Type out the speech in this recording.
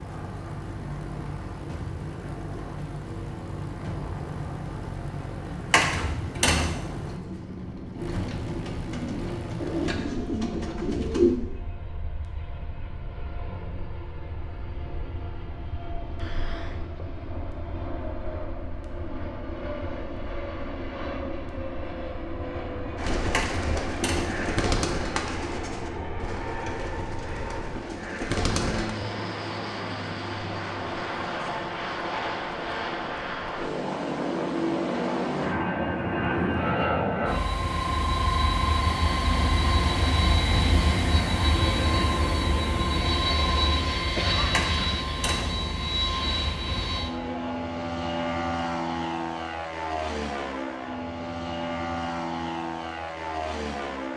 (no speech)